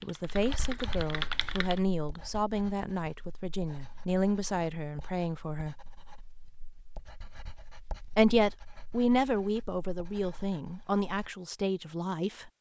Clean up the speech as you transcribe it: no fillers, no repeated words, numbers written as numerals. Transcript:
It was the face of the girl who had kneeled sobbing that night with Virginia, kneeling beside her and praying for her. And yet we never weep over the real thing, on the actual stage of life.